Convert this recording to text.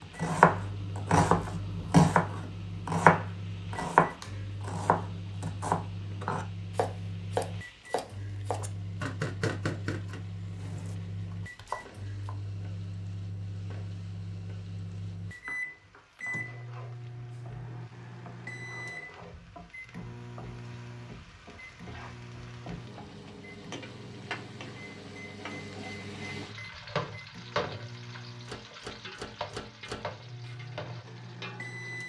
(no speech)